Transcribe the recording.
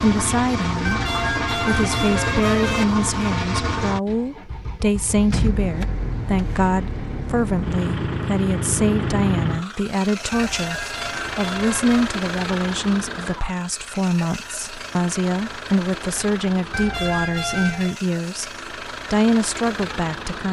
and beside him, with his face buried in his hands, Raoul de Saint-Hubert thanked God fervently that he had saved Diana the added torture of listening to the revelations of the past 4 months. Nausea, and with the surging of deep waters in her ears, Diana struggled back to